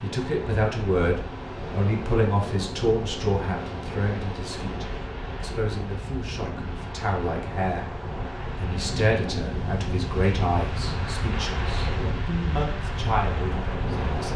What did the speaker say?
He took it without a word, only pulling off his torn straw hat and throwing it at his feet, exposing the full shock of towel-like hair. And he stared at her out of his great eyes, speechless. "Month child,"